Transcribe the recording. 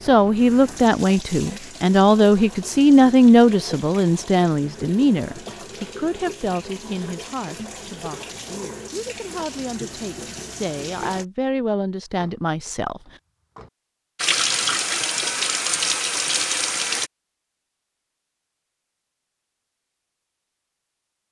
So he looked that way too, and although he could see nothing noticeable in Stanley's demeanor, he could have felt it in his heart to box his ears. You can hardly undertake to say, I very well understand it myself.